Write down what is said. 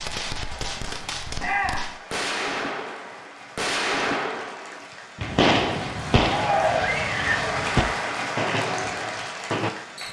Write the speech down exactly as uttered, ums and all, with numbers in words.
(no speech)